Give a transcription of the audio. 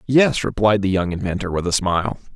"Yes," replied the young inventor with a smile.